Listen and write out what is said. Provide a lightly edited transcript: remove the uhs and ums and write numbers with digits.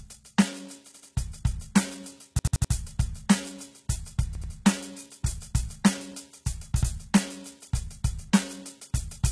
(no speech)